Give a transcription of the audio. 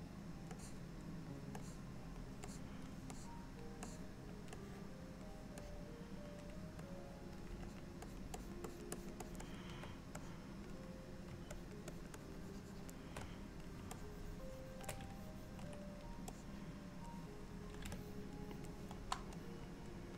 (no speech)